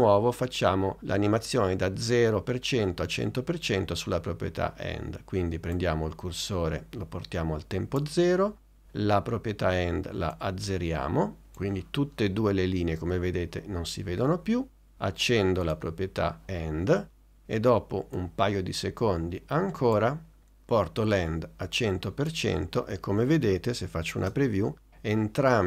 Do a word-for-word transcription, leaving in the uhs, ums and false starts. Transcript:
nuovo facciamo l'animazione da zero per cento a cento per cento sulla proprietà end. Quindi prendiamo il cursore, lo portiamo al tempo zero, la proprietà end la azzeriamo, quindi tutte e due le linee, come vedete, non si vedono più. Accendo la proprietà end e dopo un paio di secondi ancora porto l'end a cento per cento e come vedete, se faccio una preview, entrambi